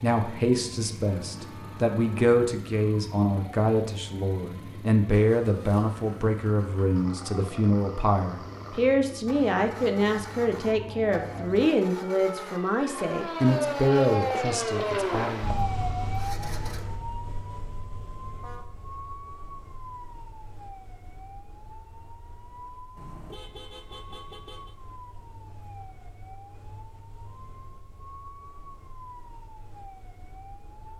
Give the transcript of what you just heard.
Now haste is best, that we go to gaze on our Geatish lord, and bear the bountiful breaker of rings to the funeral pyre. 'Pears to me I couldn't ask her to take care of 3 invalids for my sake. In its burial trusted its battle.